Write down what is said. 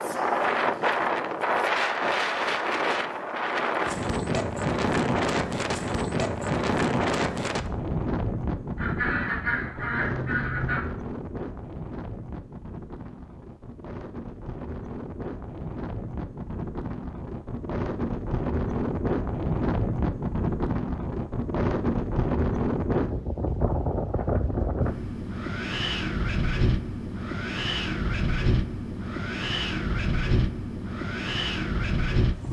(no speech)